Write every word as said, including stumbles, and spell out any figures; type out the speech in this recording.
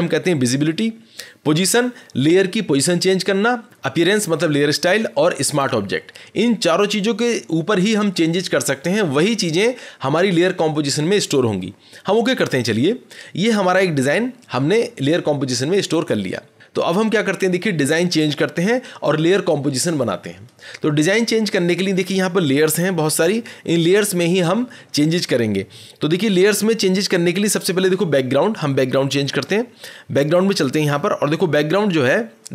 हम कहते हैं विजिबिलिटी। पोजीशन, लेयर की पोजीशन चेंज करना। अपीयरेंस मतलब लेयर स्टाइल, और स्मार्ट ऑब्जेक्ट। इन चारों चीज़ों के ऊपर ही हम चेंजेस कर सकते हैं, वही चीज़ें हमारी लेयर कॉम्पोजिशन में स्टोर होंगी। हम ओके करते हैं। चलिए, ये हमारा एक डिज़ाइन हमने लेयर कॉम्पोजिशन में स्टोर कर लिया। तो अब हम क्या करते हैं, देखिए डिज़ाइन चेंज करते हैं और लेयर कॉम्पोजिशन बनाते हैं। तो डिज़ाइन चेंज करने के लिए देखिए यहाँ पर लेयर्स हैं बहुत सारी, इन लेयर्स में ही हम चेंजेस करेंगे। तो देखिए लेयर्स में चेंजेस करने के लिए सबसे पहले देखो बैकग्राउंड, हम बैकग्राउंड चेंज करते हैं। बैकग्राउंड में चलते हैं यहाँ पर, और देखो बैकग्राउंड जो है